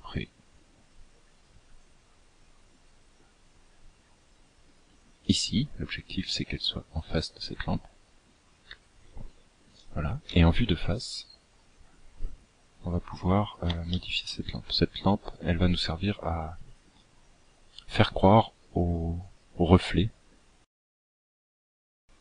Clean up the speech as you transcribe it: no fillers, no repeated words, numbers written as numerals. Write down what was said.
はい。Ici, l'objectif c'est qu'elle soit en face de cette lampe. Voilà. Et en vue de face, on va pouvoir modifier cette lampe. Cette lampe, elle va nous servir à faire croire au reflet